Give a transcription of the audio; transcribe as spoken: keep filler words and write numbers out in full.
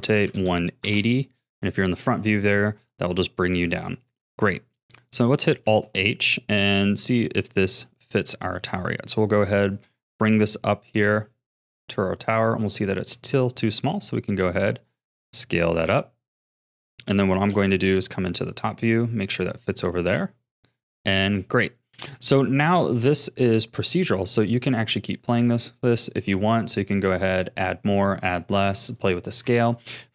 rotate one eighty. And if you're in the front view there, that will just bring you down. Great. So let's hit Alt H and see if this fits our tower yet. So we'll go ahead, bring this up here to our tower, and we'll see that it's still too small. So we can go ahead, scale that up. And then what I'm going to do is come into the top view, make sure that fits over there. And great. So now this is procedural. So you can actually keep playing this, this if you want. So you can go ahead, add more, add less, play with the scale.